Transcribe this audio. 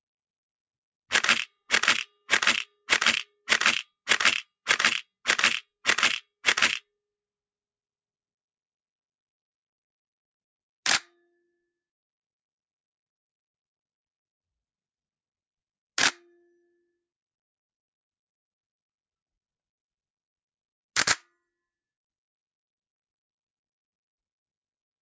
(no speech)